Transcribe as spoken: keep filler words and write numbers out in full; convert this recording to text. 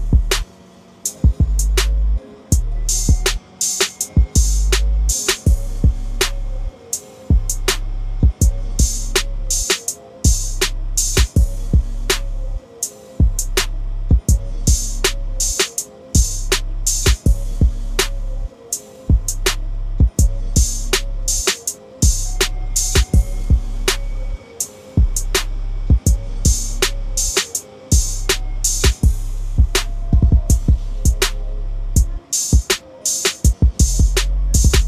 (no speech)